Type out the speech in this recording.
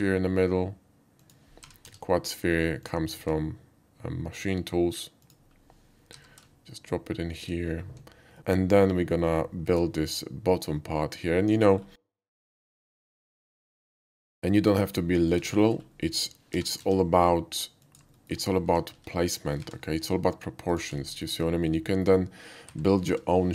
sphere in the middle. Quad sphere comes from machine tools. Just drop it in here. And then we're gonna build this bottom part here. And you know, and you don't have to be literal. It's all about placement, okay? It's all about proportions. Do you see what I mean? You can then build your own